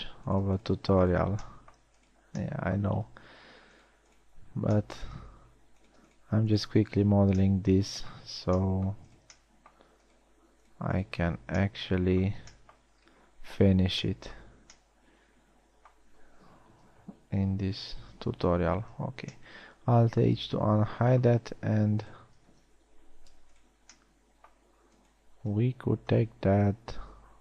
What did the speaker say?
of a tutorial. Yeah, I know, but I'm just quickly modeling this so I can actually finish it in this tutorial. Okay, Alt H to unhide that, and we could take that